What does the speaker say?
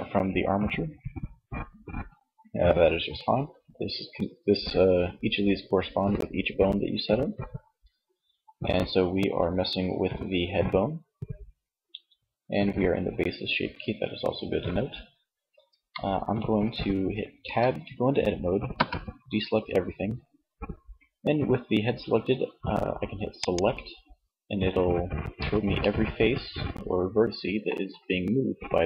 from the armature. That is just fine. Each of these correspond with each bone that you set up. And so we are messing with the head bone. And we are in the baseless shape key. That is also good to note. I'm going to hit Tab to go into edit mode, deselect everything. And with the head selected, I can hit select, and it'll show me every face or vertex that is being moved by